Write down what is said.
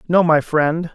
No, my friend.